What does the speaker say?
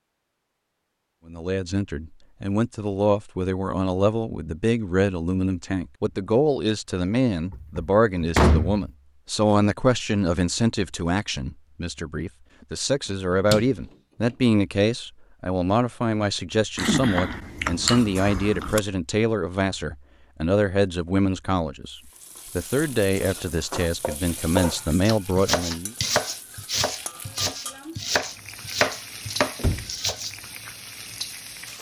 when the lads entered and went to the loft where they were on a level with the big red aluminum tank. What the goal is to the man, the bargain is to the woman. So on the question of incentive to action, Mr. Brief, the sexes are about even. That being the case, I will modify my suggestion somewhat and send the idea to President Taylor of Vassar and other heads of women's colleges. The third day after this task had been commenced, the mail brought in a new...